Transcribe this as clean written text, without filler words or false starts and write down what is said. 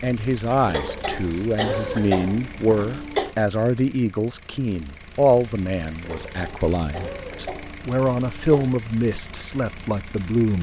And his eyes, too, and his mien were, as are the eagle's, keen. All the man was aquiline, whereon a film of mist slept like the bloom